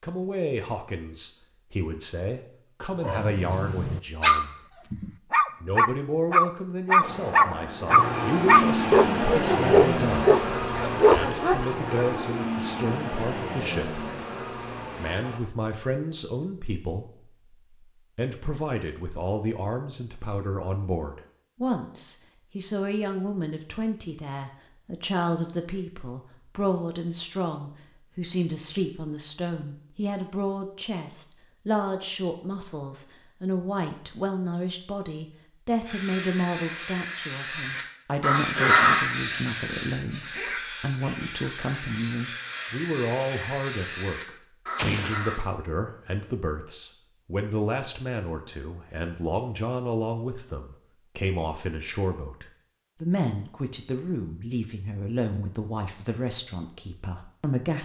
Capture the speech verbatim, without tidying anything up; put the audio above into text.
"Come away, Hawkins," he would say. "Come and have a yarn with John. Nobody more welcome than yourself, my son. You wish us to keep this well done, and to make a garrison of the stern part of the ship, manned with my friend's own people, and provided with all the arms and powder on board." Once he saw a young woman of twenty there, a child of the people, broad and strong, who seemed asleep on the stone. He had a broad chest, large short muscles, and a white, well-nourished body. Death had made a marble statue of him. "I dare not go to the Rouge Mother alone. I want you to accompany me." We were all hard at work, changing the powder and the berths, when the last man or two, and Long John along with them, came off in a shore boat. The men quitted the room, leaving her alone with the wife of the restaurant keeper. From a gas